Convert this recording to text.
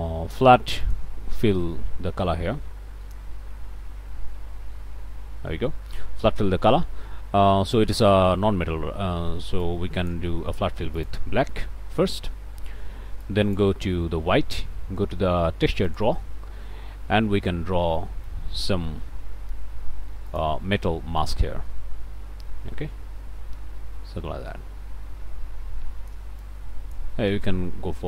flat fill the color here. There we go, flat fill the color. So it is a non-metal, so we can do a flat fill with black first, then go to the white, go to the texture draw, and we can draw some metal mask here. Okay, something like that. You can go for